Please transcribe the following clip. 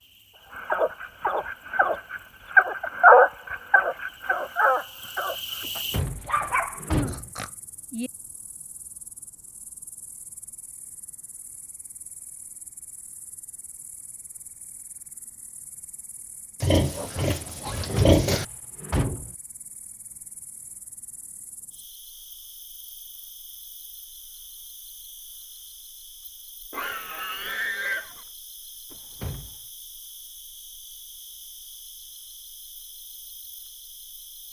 (no speech)